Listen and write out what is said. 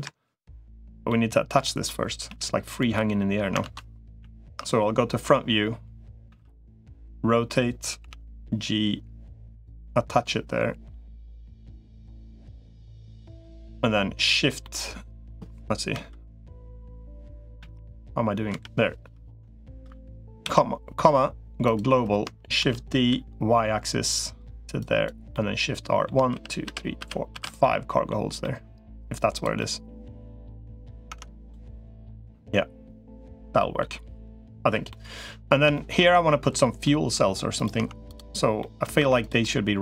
But we need to attach this first. It's like free hanging in the air now. So I'll go to front view, rotate, G, attach it there. And then shift, let's see. How am I doing? There. Comma, go global, shift D, y-axis to there, and then shift R. 1, 2, 3, 4, 5 cargo holds there, if that's what it is. Yeah, that'll work, I think. And then here I want to put some fuel cells or something. So I feel like they should be